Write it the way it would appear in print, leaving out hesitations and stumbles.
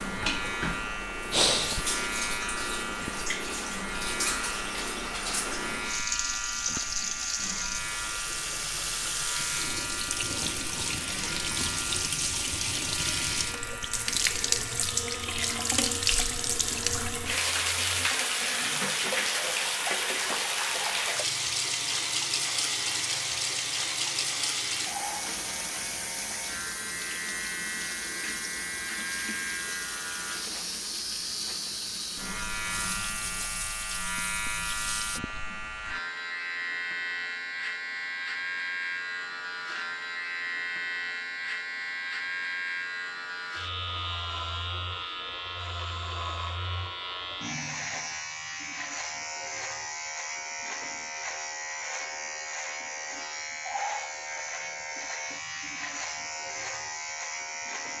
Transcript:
(no speech)